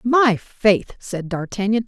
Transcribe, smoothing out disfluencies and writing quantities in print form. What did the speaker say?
"My faith," said D'Artagnan,